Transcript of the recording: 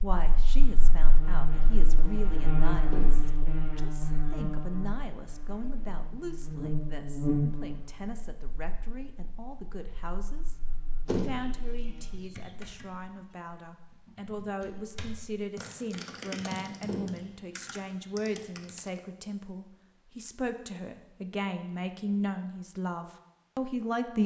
Why, she has found out that he is really a nihilist. Just think of a nihilist going about loosely like this, and playing tennis at the rectory and all the good houses. He found her in tears at the shrine of Balder, and although it was considered a sin for a man and woman to exchange words in the sacred temple, he spoke to her, again making known his love. How he liked the